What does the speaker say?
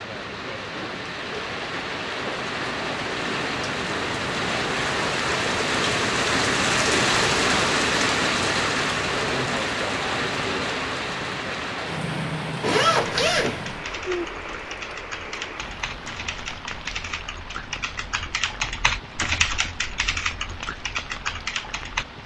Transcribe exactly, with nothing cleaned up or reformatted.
(no speech)